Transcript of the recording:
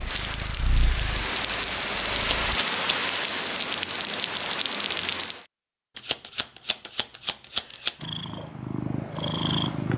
(no speech)